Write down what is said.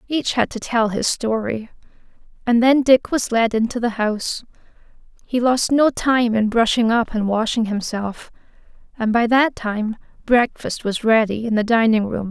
Each had to tell his story. And then Dick was led into the house. He lost no time in brushing up and washing himself, and by that time breakfast was ready in the dining room.